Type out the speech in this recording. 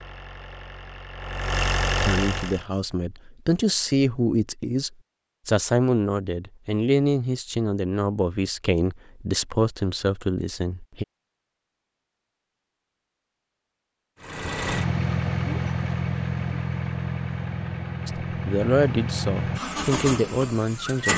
Turning to the housemaid, "Don't you see who it is?" Sir Simon nodded, and leaning his chin on the knob of his cane, disposed himself to listen. The lawyer did so, thinking the old man changeable.